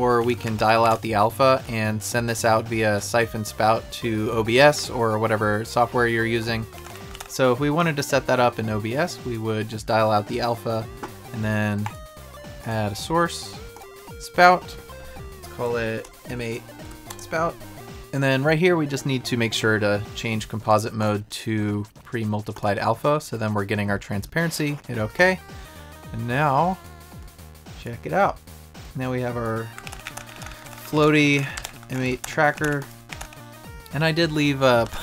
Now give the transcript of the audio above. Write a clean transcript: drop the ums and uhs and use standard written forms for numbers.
or we can dial out the alpha and send this out via Siphon Spout to OBS or whatever software you're using. So if we wanted to set that up in OBS, we would just dial out the alpha and then add a source spout. Let's call it M8 spout. And then right here we just need to make sure to change composite mode to pre-multiplied alpha, so then we're getting our transparency. Hit OK. And now check it out. Now we have our floaty M8 tracker. And I did leave